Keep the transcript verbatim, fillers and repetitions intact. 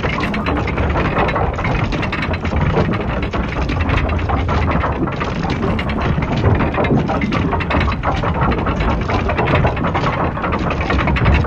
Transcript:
(no speech)